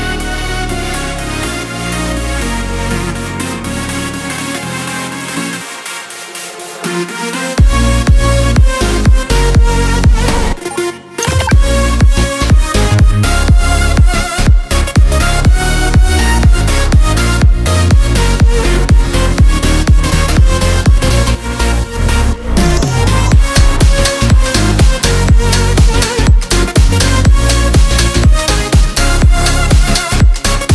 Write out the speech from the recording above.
(no speech)